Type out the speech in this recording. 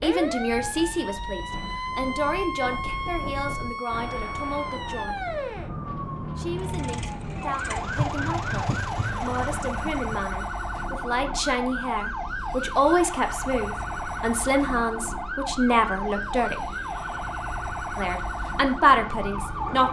Even demure Cece was pleased, and Dory and John kicked their heels on the ground in a tumult of joy. She was a neat, dapper, pink and white girl, modest and prim in manner, with light shiny hair, which always kept smooth, and slim hands, which never looked dirty. And batter puddings, not